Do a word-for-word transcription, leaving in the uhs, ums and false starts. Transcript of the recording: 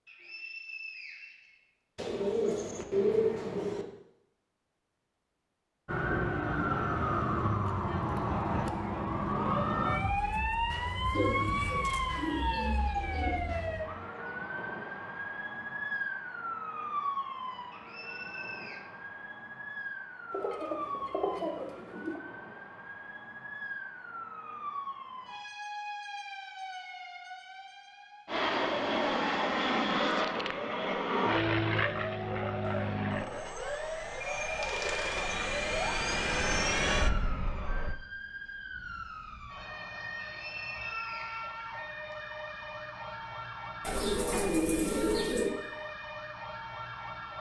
(no speech)